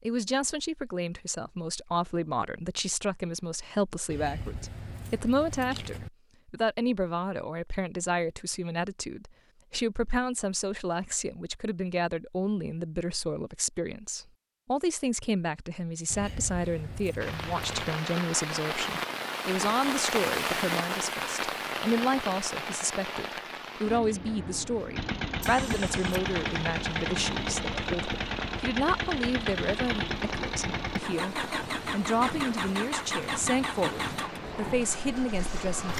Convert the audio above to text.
It was just when she proclaimed herself most awfully modern that she struck him as most helplessly backwards. Yet the moment after, without any bravado or apparent desire to assume an attitude, she would propound some social axiom which could have been gathered only in the bitter soil of experience. All these things came back to him as he sat beside her in the theatre and watched her ingenuous absorption. It was on the story that her mind was fixed, and in life also, he suspected, it would always be the story, rather than its remoter imaginative issues that filled her. He did not believe there were ever any echoes here, and dropping into the nearest chair, sank forward, her face hidden against the dressing